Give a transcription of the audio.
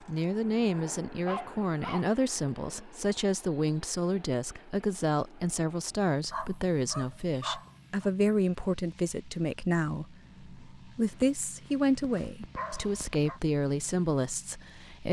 Near the name is an ear of corn and other symbols, such as the winged solar disk, a gazelle, and several stars, but there is no fish. I have a very important visit to make now. With this, he went away. To escape the early symbolists.